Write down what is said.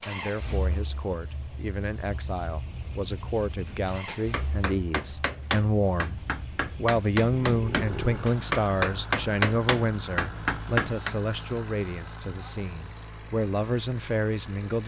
and therefore his court, even in exile, was a court of gallantry and ease, and warm. While the young moon and twinkling stars, shining over Windsor, lent a celestial radiance to the scene, where lovers and fairies mingled